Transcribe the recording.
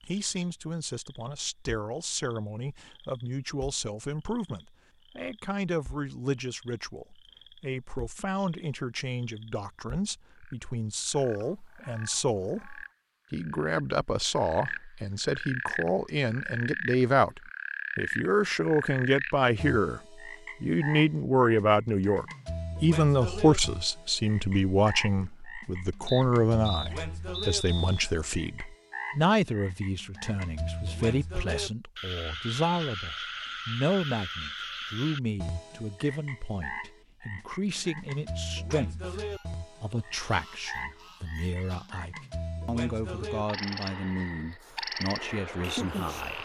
He seems to insist upon a sterile ceremony of mutual self-improvement, a kind of religious ritual, a profound interchange of doctrines between soul and soul. He grabbed up a saw and said he'd crawl in and get Dave out. If your show can get by here, you needn't worry about New York. Even the horses seem to be watching with the corner of an eye as they munch their feed. Neither of these returnings was very pleasant or desirable. No magnet drew me to a given point, increasing in its strength of attraction the nearer I came. Long over the garden by the moon, not yet risen high.